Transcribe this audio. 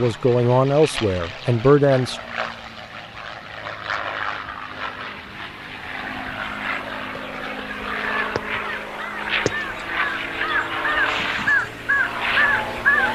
was going on elsewhere, and Berdan's